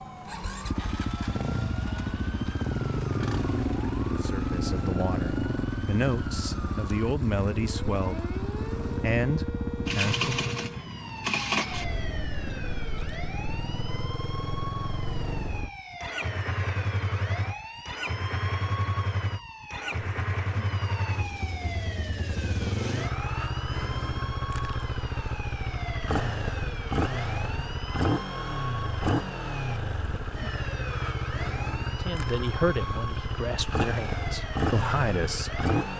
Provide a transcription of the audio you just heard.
surface of the water. The notes of the old melody swelled, and Tim that he heard him when he grasped their hands. He'll hide us.